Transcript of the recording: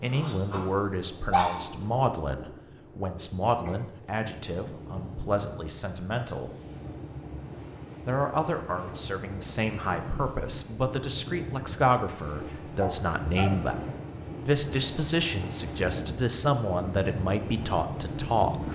In England, the word is pronounced maudlin, whence maudlin, adjective, unpleasantly sentimental. There are other arts serving the same high purpose, but the discreet lexicographer does not name them. This disposition suggested to someone that it might be taught to talk.